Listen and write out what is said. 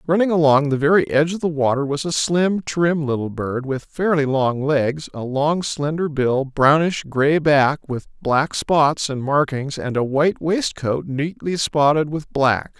Running along the very edge of the water was a slim, trim little bird with fairly long legs, a long, slender bill, brownish-gray back with black spots and markings, and a white waistcoat neatly spotted with black.